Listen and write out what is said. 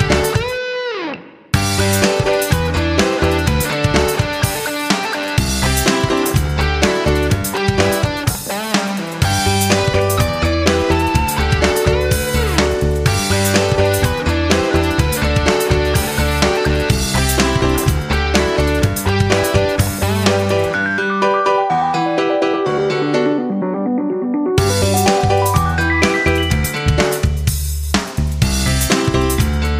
(no speech)